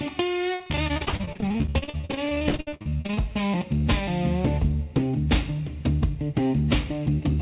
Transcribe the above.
(no speech)